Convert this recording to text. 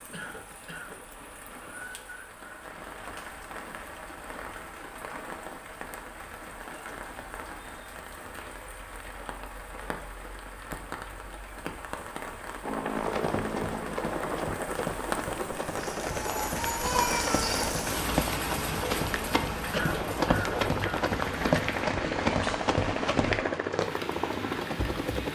(no speech)